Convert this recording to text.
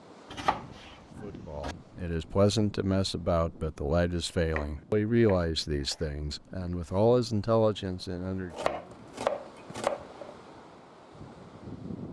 Football. It is pleasant to mess about, but the light is failing. We realize these things, and with all his intelligence and energy,